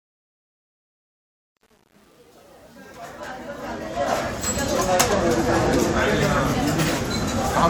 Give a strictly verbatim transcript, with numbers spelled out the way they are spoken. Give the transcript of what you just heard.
(no speech)